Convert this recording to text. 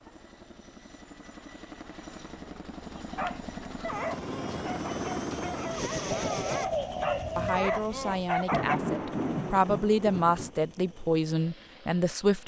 Hydrocyanic acid, probably the most deadly poison and the swift